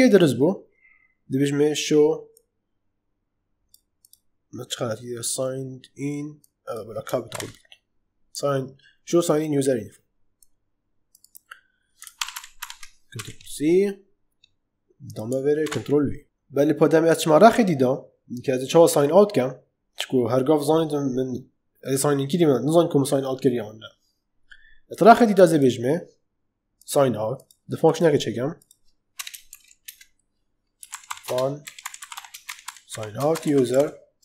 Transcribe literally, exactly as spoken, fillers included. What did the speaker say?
درست بو دبجمه شو نتخلت إذا signed in ولا كاب تقول sign شو sign in user info control C دامه بره control V بله پادمی از شما رخی دیدم که از چهار sign out کم چکو هرگاه زانید من از sign in کردیم نزان کم sign out کردیم نه اترخی دیده از بجمه sign out the function اگه چکم fun sign out user